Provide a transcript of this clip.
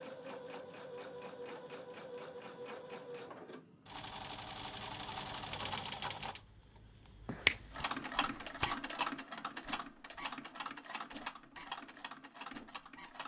(no speech)